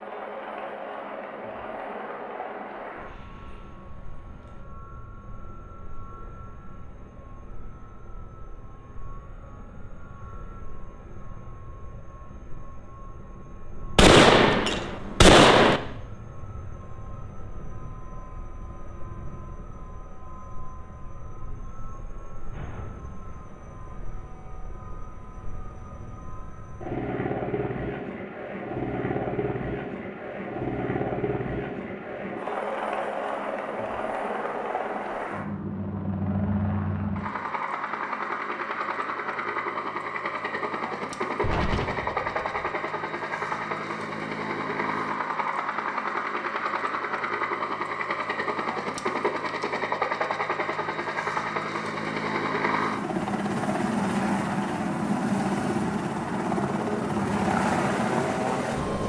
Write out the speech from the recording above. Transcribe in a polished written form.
(no speech)